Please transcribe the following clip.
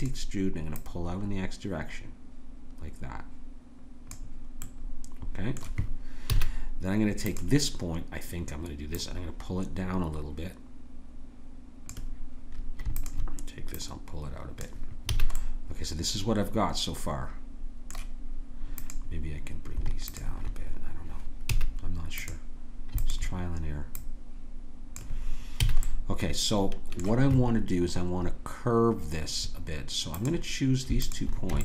extrude, and I'm going to pull out in the X direction like that. Okay. Then I'm going to take this point, I think I'm going to do this, and I'm going to pull it down a little bit. Take this, I'll pull it out a bit. Okay, so this is what I've got so far. Maybe I can bring these down a bit. I don't know. I'm not sure. Just trial and error. Okay, so what I want to do is I want to curve this a bit. So I'm going to choose these 2 points.